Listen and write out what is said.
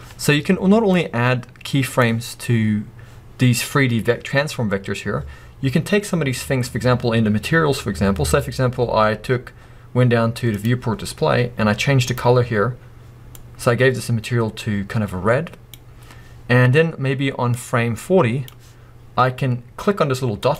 So you can not only add keyframes to these 3D transform vectors here, you can take some of these things, for example, in the materials, for example. Say, for example, I went down to the viewport display and I changed the color here. So I gave this a material to kind of a red. And then maybe on frame 40, I can click on this little dot